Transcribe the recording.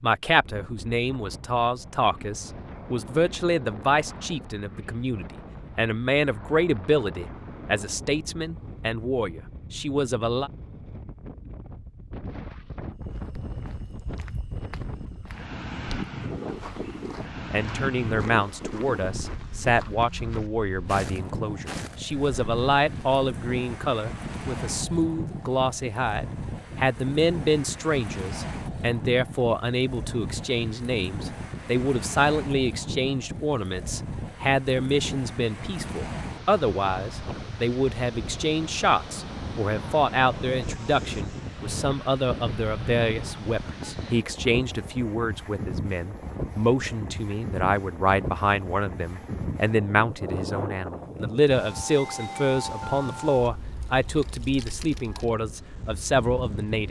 My captor, whose name was Tars Tarkas, was virtually the vice chieftain of the community and a man of great ability as a statesman and warrior. She was of a and turning their mounts toward us, sat watching the warrior by the enclosure. She was of a light olive green color with a smooth, glossy hide. Had the men been strangers, and therefore unable to exchange names, they would have silently exchanged ornaments had their missions been peaceful. Otherwise, they would have exchanged shots or have fought out their introduction with some other of their various weapons. He exchanged a few words with his men, motioned to me that I would ride behind one of them, and then mounted his own animal. The litter of silks and furs upon the floor I took to be the sleeping quarters of several of the natives.